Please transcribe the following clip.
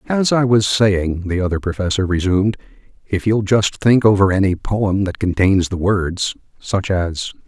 "As I was saying," the other professor resumed, "if you'll just think over any poem that contains the words, such as